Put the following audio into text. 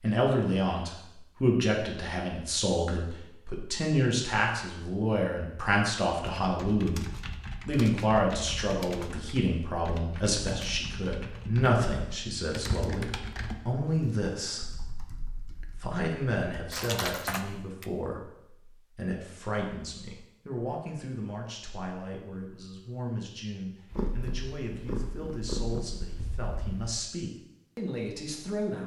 An elderly aunt, who objected to having it sold, had put 10 years' taxes with a lawyer and pranced off to Honolulu, leaving Clara to struggle with the heating problem as best she could. "Nothing," she said slowly. "Only this. 5 men have said that to me before, and it frightens me." They were walking through the March twilight where it was as warm as June, and the joy of youth filled his soul so that he felt he must speak. Finally, it is thrown out.